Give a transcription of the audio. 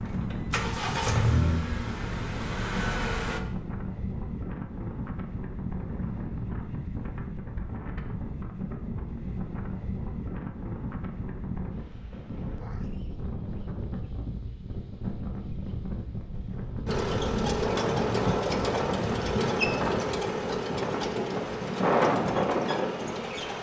(no speech)